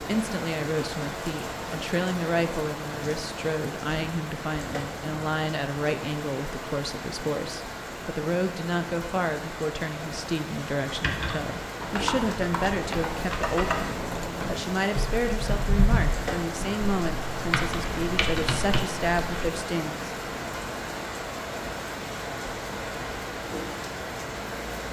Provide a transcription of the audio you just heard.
Instantly I rose to my feet, and trailing the rifle over my wrist strode, eyeing him defiantly, in a line at a right angle with the course of his horse. But the rogue did not go far before turning his steed in the direction of the tub. You should have done better to have kept the old one. But she might have spared herself the remark, for in the same moment the princesses gave each other such a stab with their stings